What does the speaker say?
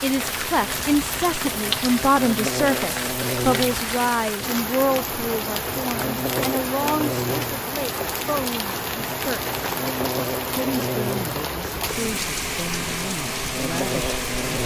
It is cleft incessantly from bottom to surface. Bubbles rise and whirlpools are formed, and a long strip of lake foams and spurts. Cities beyond the seclusion of the lavish